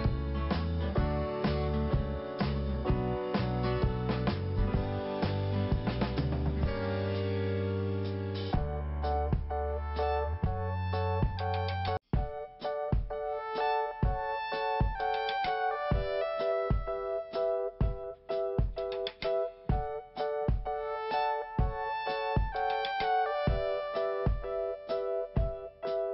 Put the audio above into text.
(no speech)